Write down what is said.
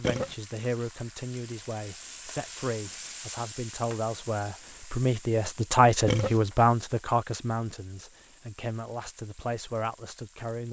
adventures, the hero continued his way, set free, as has been told elsewhere. Prometheus, the Titan, who was bound to the Caucasus Mountains, and came at last to the place where Atlas stood carrying